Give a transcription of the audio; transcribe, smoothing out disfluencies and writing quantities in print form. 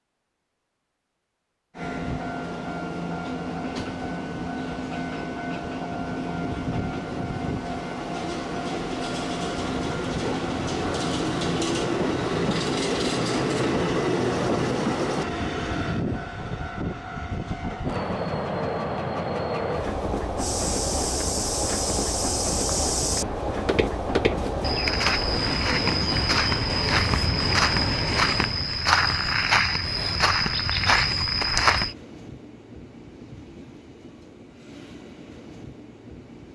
(no speech)